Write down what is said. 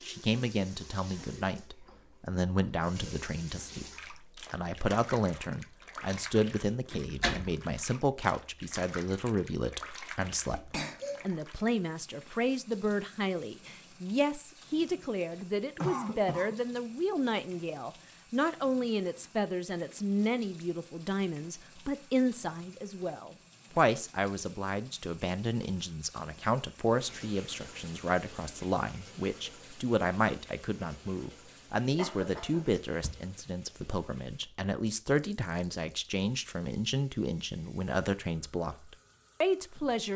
She came again to tell me good night, and then went down to the train to sleep. And I put out the lantern, and stood within the cave, and made my simple couch beside the little rivulet, and slept. And the Playmaster praised the bird highly. Yes, he declared that it was better than the real nightingale, not only in its feathers and its many beautiful diamonds, but inside as well. Twice I was obliged to abandon engines on account of forestry obstructions right across the line, which, do what I might, I could not move. And these were the 2 bitterest incidents of the pilgrimage, and at least 30 times I exchanged from engine to engine when other trains blocked. Great pleasure